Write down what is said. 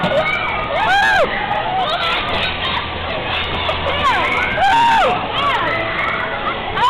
(no speech)